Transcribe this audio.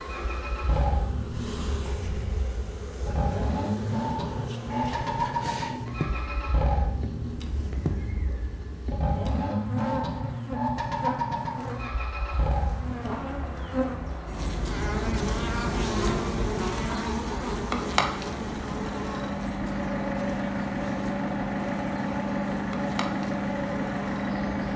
(no speech)